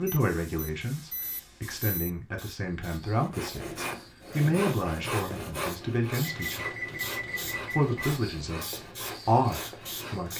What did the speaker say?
regulatory regulations, extending at the same time throughout the states, we may oblige foreign countries to bid against each other for the privileges of our market.